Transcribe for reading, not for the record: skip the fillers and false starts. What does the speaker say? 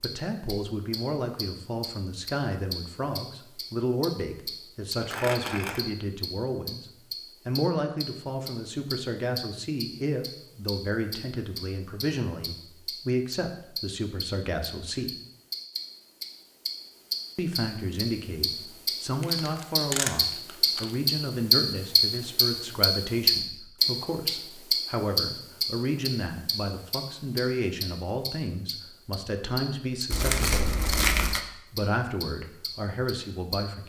But tadpoles would be more likely to fall from the sky than would frogs, little or big, if such falls be attributed to whirlwinds, and more likely to fall from the Super Sargasso Sea if, though very tentatively and provisionally, we accept the Super Sargasso Sea. These factors indicate, somewhere not far aloft, a region of inertness to this Earth's gravitation, of course. However, a region that, by the flux and variation of all things, must at times be susceptible. But afterward, our heresy will bifurcate.